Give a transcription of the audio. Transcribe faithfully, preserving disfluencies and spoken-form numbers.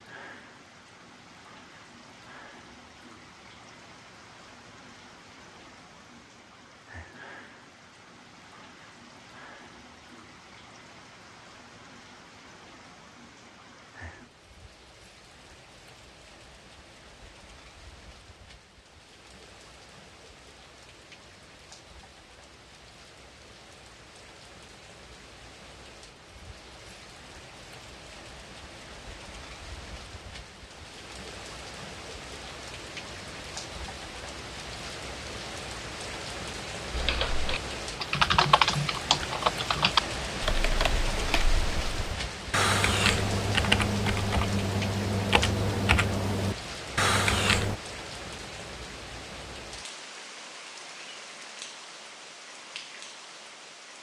(no speech)